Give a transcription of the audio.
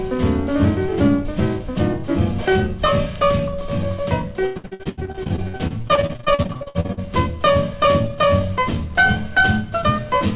(no speech)